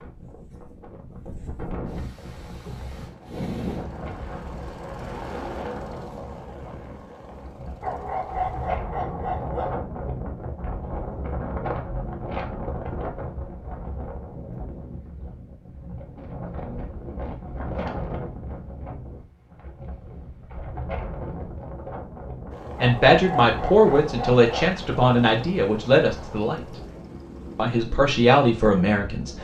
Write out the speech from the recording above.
and badgered my poor wits until they chanced upon an idea which led us to the light. By his partiality for Americans,